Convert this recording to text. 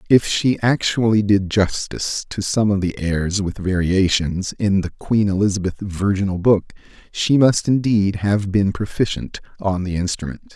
If she actually did justice to some of the airs with variations in the Queen Elizabeth virginal book, she must indeed have been proficient on the instrument.